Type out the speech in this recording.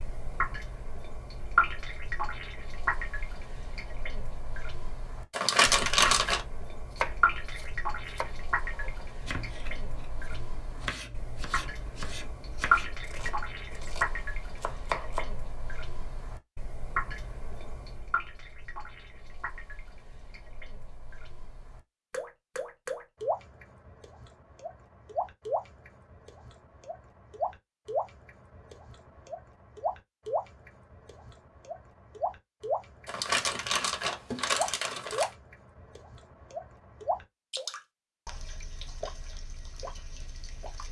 (no speech)